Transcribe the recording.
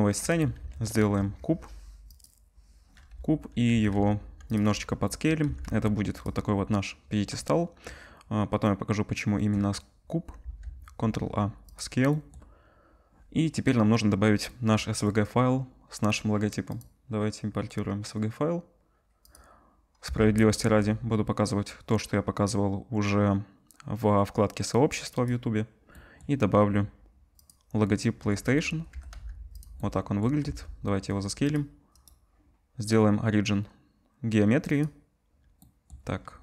В новой сцене сделаем куб и его немножечко подскейлим. Это будет вот такой вот наш пьедестал. Потом я покажу, почему именно куб. Ctrl-A, Scale. И теперь нам нужно добавить наш SVG файл с нашим логотипом. Давайте импортируем SVG файл. Справедливости ради буду показывать то, что я показывал уже во вкладке сообщества в YouTube. И добавлю логотип PlayStation. Вот так он выглядит. Давайте его заскейлим. Сделаем origin геометрии. Так,